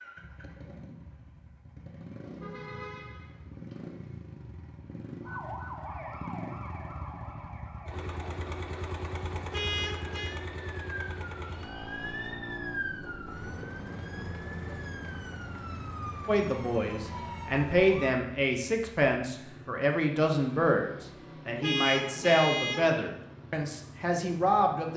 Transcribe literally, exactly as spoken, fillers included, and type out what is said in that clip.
Persuade the boys, and paid them a sixpence for every dozen birds, that he might sell the feathers. Has he robbed of